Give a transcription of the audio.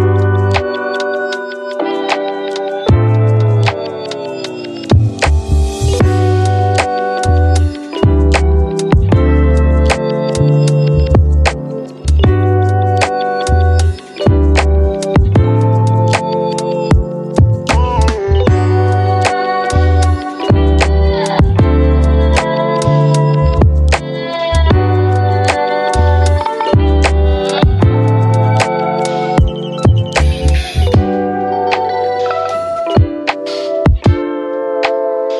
(no speech)